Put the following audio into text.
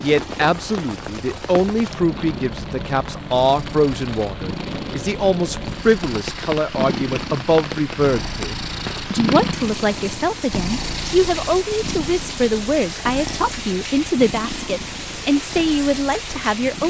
Yet absolutely the only Fruity gives the caps are frozen water is the almost frivolous color argument above referred to. Do you want to look like yourself again? You have only to whisper the words I have taught you into the basket, and say you would like to have your own